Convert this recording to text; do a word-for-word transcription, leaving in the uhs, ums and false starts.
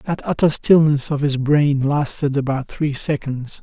That utter stillness of his brain lasted about three seconds.